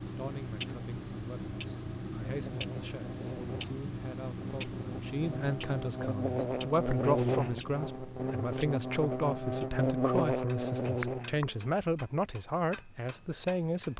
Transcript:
donning my trapping weapons. I hastened to the sheds, and soon had out both the machine and Kantor's cars. The weapon dropped from his grasp, and my fingers choked off his attempted cry for assistance. Change his metal, but not his heart, as the saying is